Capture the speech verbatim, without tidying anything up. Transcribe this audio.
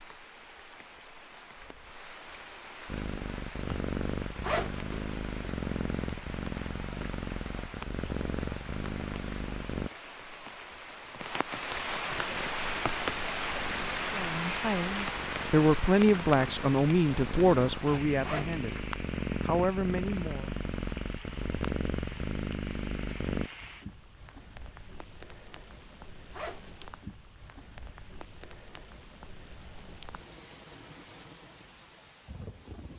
There were plenty of blacks on Omin to thwart us were we apprehended. However many more